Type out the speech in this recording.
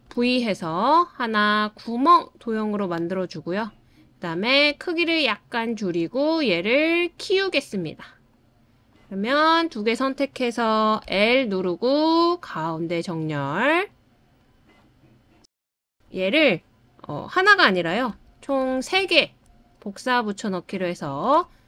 V해서 하나 구멍 도형으로 만들어 주고요. 그 다음에 크기를 약간 줄이고 얘를 키우겠습니다. 그러면 두 개 선택해서 L 누르고 가운데 정렬. 얘를 하나가 아니라요. 총 3개 복사 붙여넣기로 해서